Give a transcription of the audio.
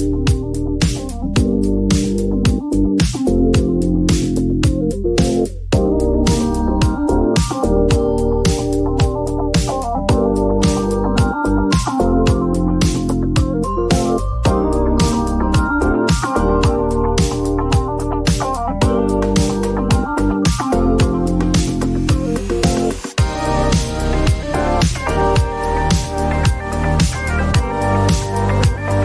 (no speech)